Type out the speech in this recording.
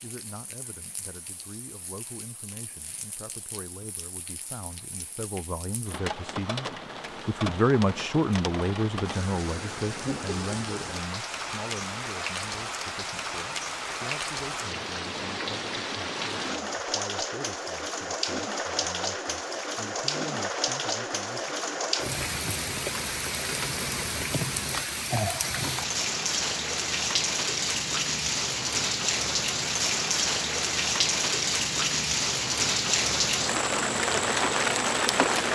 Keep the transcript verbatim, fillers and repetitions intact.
is it not evident that a degree of local information and preparatory labor would be found in the several volumes of their proceedings, which would very much shorten the labors of the general legislature and render a much smaller number of members sufficient for it? The observation is made in the subject of taxation apply with greater force to the case of the militia, and determining the extent of information.